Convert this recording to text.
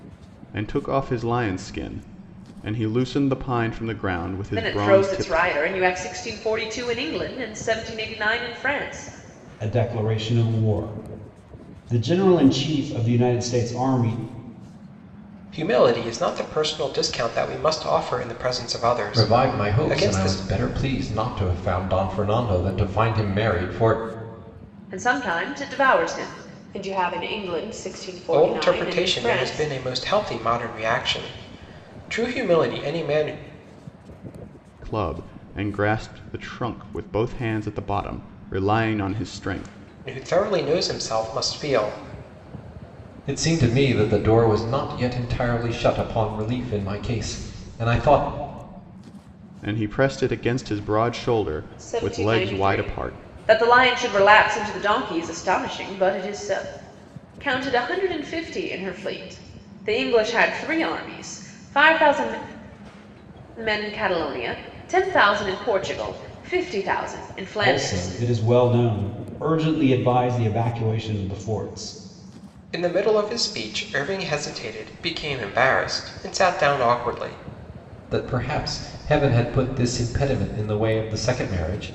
and took off his lion's skin, and he loosened the pine from the ground with his bronze tip. Then it throws its rider, and you have 1642 in England and 1789 in France. A declaration of war. The General-in-Chief of the United States Army. Humility is not the personal discount that we must offer in the presence of others. Revived my hopes, and I was better pleased not to have found Don Fernando than to find him married, for... And sometimes it devours him. And you have in England 1649. Old interpretation, there has been a most healthy modern reaction. True humility, any man... Club, and grasped the trunk with both hands at the bottom, relying on his strength. Who thoroughly knows himself must feel. It seemed to me that the door was not yet entirely shut upon relief in my case, and I thought... And he pressed it against his broad shoulder, with legs wide apart. That the lion should relapse into the donkey is astonishing, but it is so. Counted 150 in her fleet. The English had 3 armies, 5,000 men in Catalonia, 10,000 in Portugal, 50,000 in Flanders. Also, it is well known, urgently advised the evacuation of the forts. In the middle of his speech, Irving hesitated, became embarrassed, and sat down awkwardly. That perhaps heaven had put this impediment in the way of the second marriage,